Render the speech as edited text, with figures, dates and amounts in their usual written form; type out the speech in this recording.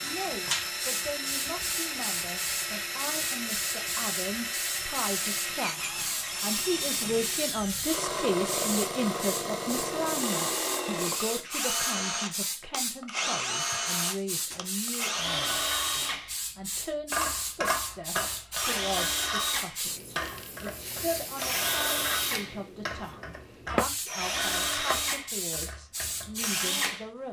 No, but then you must remember that I am Mr. Adams' private clerk, and he is working on this case in the interest of Miss Rania. He will go through the counties of Kent and Surrey and raise a new hour, and turn his footsteps towards the cottage, which stood on a side street of the town, just outside Castle Forks, leading to the road.